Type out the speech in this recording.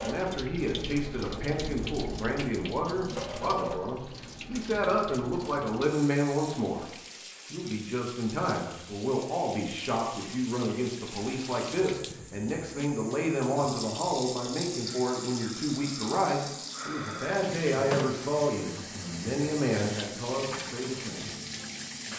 and after he had tasted a pannikin full of brandy and water and vodka rum, he sat up and looked like a living man once more. You'll be just in time, for we'll all be shocked if you run against the police like this, and next thing to lay them onto the hollow by making for it when you're too weak to ride. It was a bad day I ever saw, and many a man had cause to say the same.